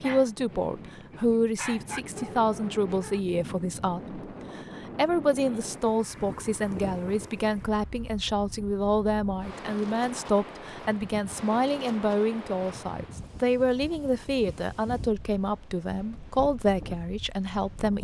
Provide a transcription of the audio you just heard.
He was Duport, who received 60,000 rubles a year for this art. Everybody in the stalls, boxes and galleries began clapping and shouting with all their might, and the man stopped and began smiling and bowing to all sides. They were leaving the theatre. Anatole came up to them, called their carriage and helped them